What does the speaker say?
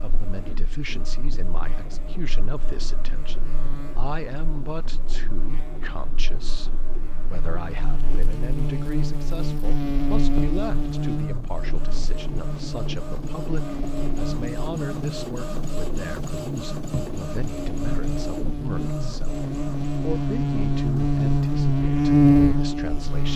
of the many deficiencies in my execution of this intention, I am but too conscious. Whether I have been in any degree successful must be left to the impartial decision of such of the public as may honor this work with their perusal of any demerits of the work itself, or bid me to anticipate this translation.